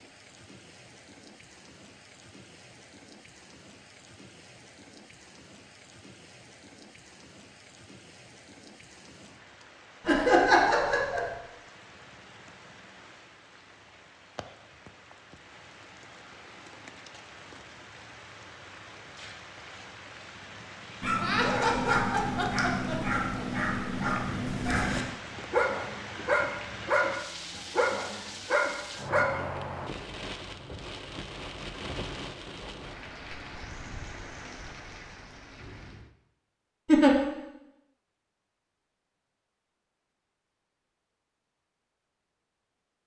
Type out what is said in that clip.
(no speech)